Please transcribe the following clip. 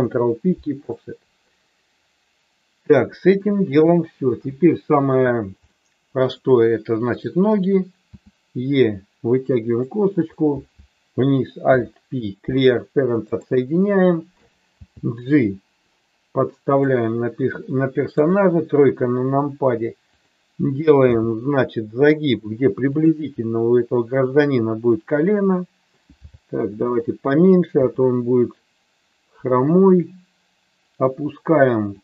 Ctrl-P, Offset. Так, с этим делом все. Теперь самое простое, это значит ноги. Е, вытягиваем косточку. Вниз Alt-P, Clear Parent отсоединяем. G подставляем на персонажа. Тройка на нампаде. Делаем, значит, загиб, где приблизительно у этого гражданина будет колено. Так, давайте поменьше, а то он будет хромой. Опускаем